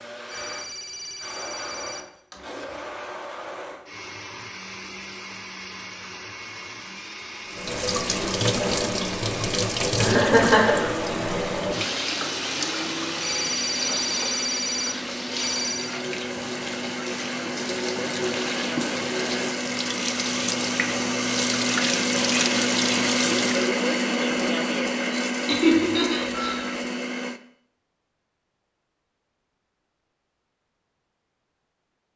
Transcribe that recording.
(no speech)